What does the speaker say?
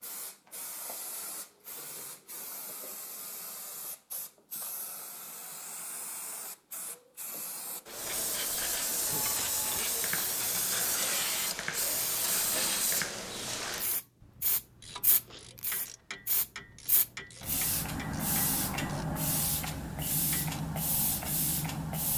(no speech)